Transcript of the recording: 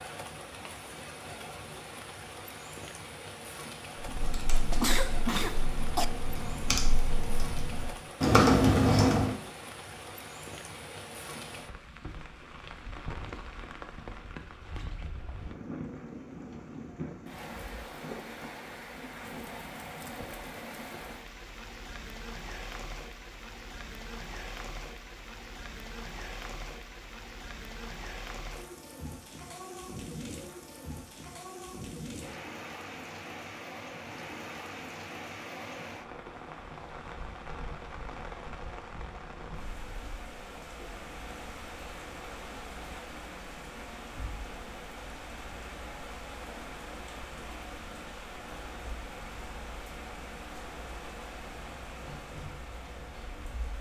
(no speech)